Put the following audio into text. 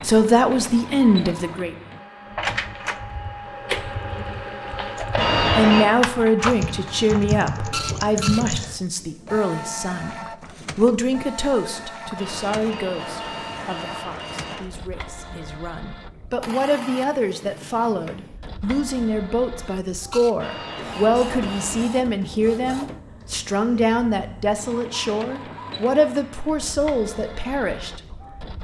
So that was the end of the great... And now for a drink to cheer me up. I've mushed since the early sun. We'll drink a toast to the sorry ghost of the fox whose race is run. But what of the others that followed, losing their boats by the score? Well, could we see them and hear them, strung down that desolate shore? What of the poor souls that perished,